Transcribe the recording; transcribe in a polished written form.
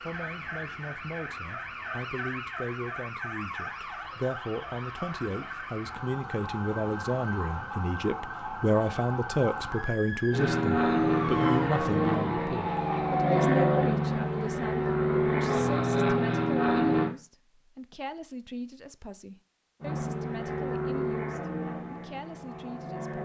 From my information off Malta, I believed they were gone to Egypt. Therefore, on the 28th, I was communicating with Alexandria in Egypt, where I found the Turks preparing to resist them, but knew nothing beyond report. But was there a creature in the sun which is so systematically in-used and carelessly treated as pussy? Very systematically in-used and carelessly treated as pussy.